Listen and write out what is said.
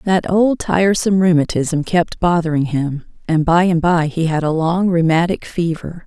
That old tiresome rheumatism kept bothering him, and by he had a long rheumatic fever.